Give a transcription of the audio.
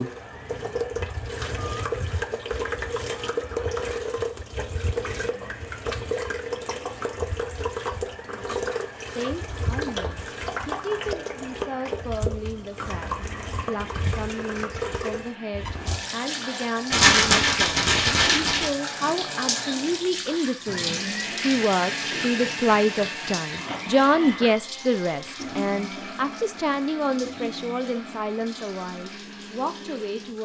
Firmly in the sand, plucked some leaves from the hedge, and began humming a song. He showed how absolutely indifferent he was to the flight of time. John guessed the rest, and after standing on the threshold in silence a while, walked away towards